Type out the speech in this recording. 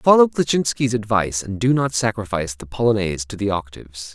Follow Kleczynski's advice and do not sacrifice the Polonaise to the octaves.